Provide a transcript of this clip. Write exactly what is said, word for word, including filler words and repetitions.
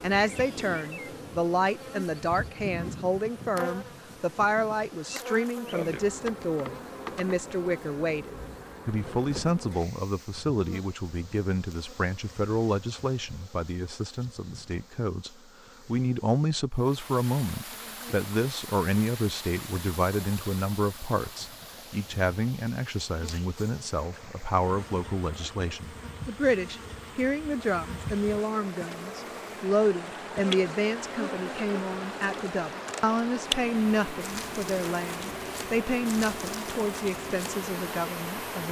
And as they turned, the light and the dark hands holding firm, the firelight was streaming from the distant door, and Mister Wicker waited. To be fully sensible of the facility which will be given to this branch of federal legislation by the assistance of the state codes, we need only suppose for a moment that this or any other state were divided into a number of parts, each having and exercising within itself a power of local legislation. The British, hearing the drums and the alarm guns, loaded, and the advance company came on at the double. Colonists pay nothing for their land. They pay nothing towards the expenses of the government of the